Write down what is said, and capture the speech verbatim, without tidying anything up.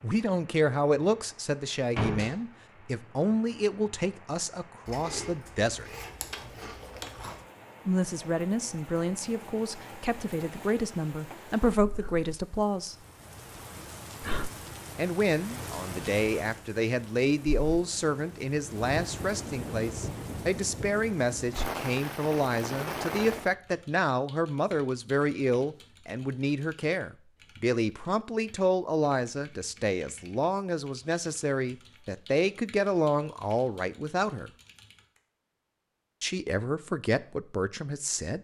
"We don't care how it looks," said the Shaggy Man, "if only it will take us across the desert." Melissa's readiness and brilliancy, of course, captivated the greatest number and provoked the greatest applause. And when, on the day after they had laid the old servant in his last resting place, a despairing message came from Eliza to the effect that now her mother was very ill and would need her care, Billy promptly told Eliza to stay as long as was necessary, that they could get along all right without her. Did she ever forget what Bertram had said?